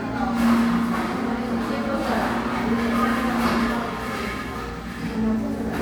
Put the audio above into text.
(no speech)